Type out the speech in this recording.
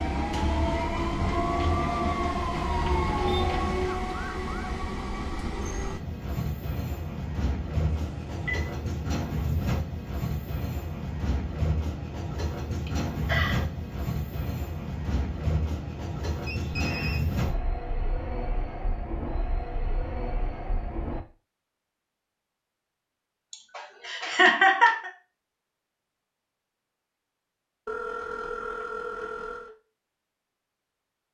(no speech)